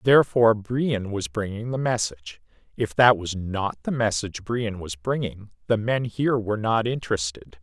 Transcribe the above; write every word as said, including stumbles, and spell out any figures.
Therefore, Brienne was bringing the message. If that was not the message Brienne was bringing, the men here were not interested.